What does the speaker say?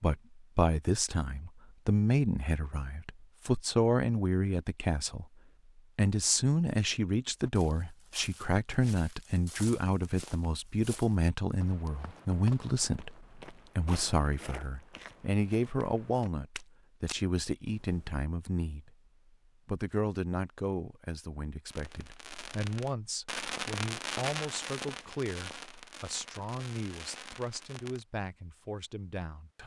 But by this time the maiden had arrived, footsore and weary, at the castle, and as soon as she reached the door, she cracked her nut and drew out of it the most beautiful mantle in the world. The wind listened and was sorry for her, and he gave her a walnut that she was to eat in time of need. But the girl did not go as the wind expected, and once, when he almost struggled clear, a strong knee was thrust into his back and forced him down.